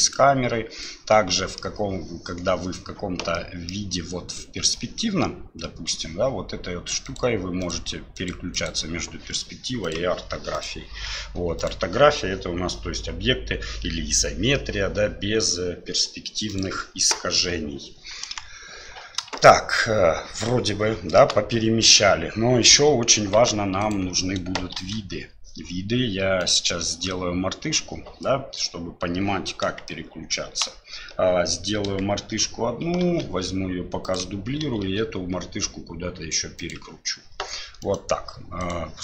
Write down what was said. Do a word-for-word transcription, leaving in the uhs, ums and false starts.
с камерой. Также в каком, когда вы в каком-то виде, вот в перспективном, допустим, да, вот этой вот штукой вы можете переключаться между перспективой и ортографией. Вот, ортография — это у нас, то есть, объекты или изометрия, да, без перспективных искажений. Так, вроде бы, да, поперемещали, но еще очень важно, нам нужны будут виды. Виды, я сейчас сделаю мартышку, да, чтобы понимать, как переключаться. Сделаю мартышку одну, возьму ее, пока сдублирую, и эту мартышку куда-то еще перекручу. Вот так.